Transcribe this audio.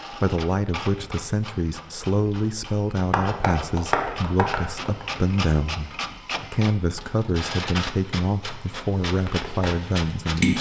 by the light of which the sentries slowly spelled out our passes and looked us up and down. The canvas covers had been taken off the 4 rapid-fire guns on each